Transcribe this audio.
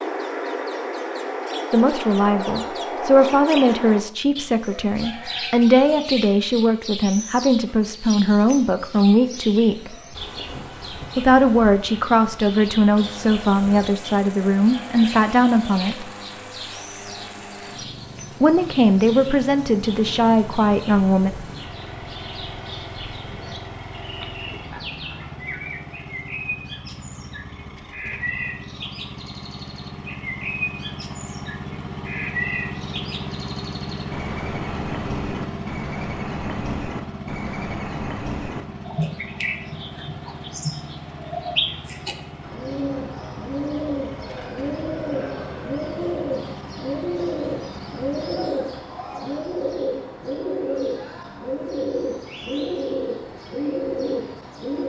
the most reliable, so her father made her his chief secretary, and day after day she worked with him, having to postpone her own book from week to week. Without a word she crossed over to an old sofa on the other side of the room and sat down upon it. When they came, they were presented to the shy, quiet young woman.